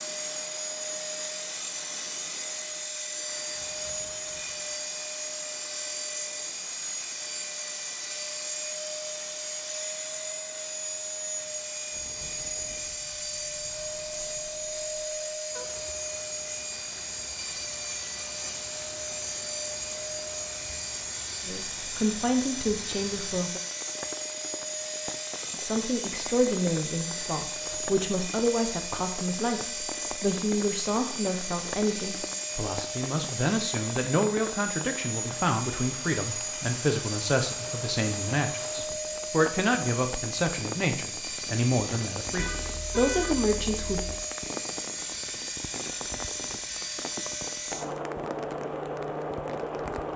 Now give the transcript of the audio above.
Confined him to his chamber for something extraordinary in his fall, which must otherwise have cost him his life, but he neither saw nor felt anything. Philosophy must then assume that no real contradiction will be found between freedom and physical necessity of the same human actions, for it cannot give up the conception of nature any more than that of freedom. Those are the merchants who